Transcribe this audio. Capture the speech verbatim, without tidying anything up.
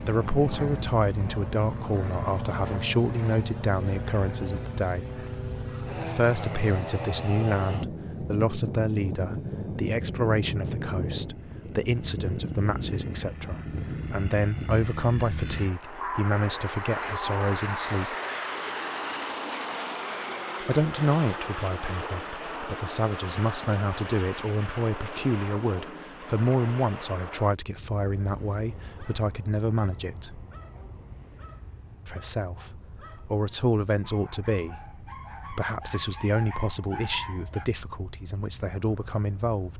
The reporter retired into a dark corner after having shortly noted down the occurrences of the day. The first appearance of this new land, the loss of their leader, the exploration of the coast, the incident of the matches, et cetera. And then, overcome by fatigue, he managed to forget his sorrows in sleep. "I don't deny it," replied Pencroft, "but the savages must know how to do it, or employ a peculiar wood, for more than once I have tried to get fire in that way, but I could never manage it." For herself, or at all events ought to be. Perhaps this was the only possible issue of the difficulties in which they had all become involved.